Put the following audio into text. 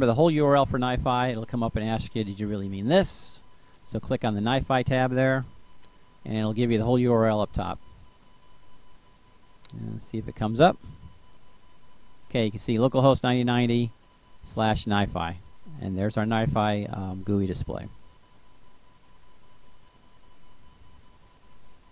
For the whole URL for NiFi, it'll come up and ask you, did you really mean this? So click on the NiFi tab there, and it'll give you the whole URL up top. And let's see if it comes up. Okay, you can see localhost 9090/NiFi, and there's our NiFi GUI display.